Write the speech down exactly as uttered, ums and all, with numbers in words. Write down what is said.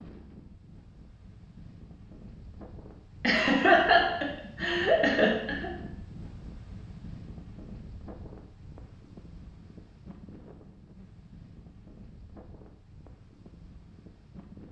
(no speech)